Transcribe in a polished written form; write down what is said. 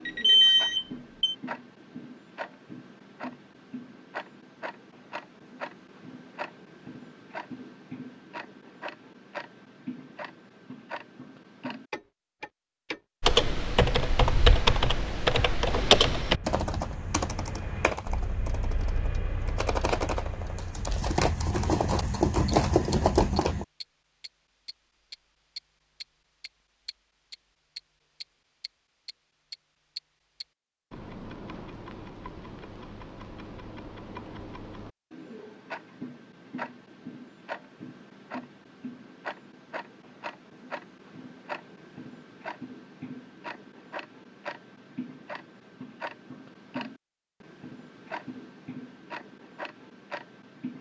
(no speech)